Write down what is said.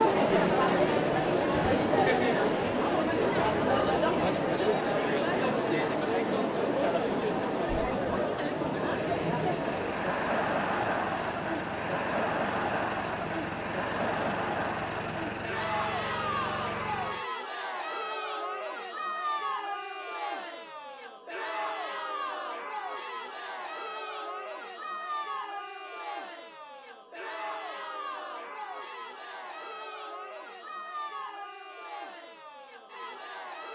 (no speech)